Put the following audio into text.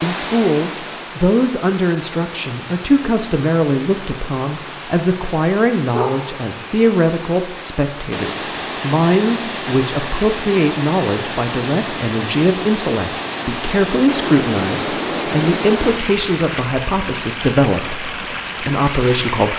In schools, those under instruction are too customarily looked upon as acquiring knowledge as theoretical spectators, minds which appropriate knowledge by direct energy of intellect, be carefully scrutinized, and the implications of the hypothesis developed, an operation called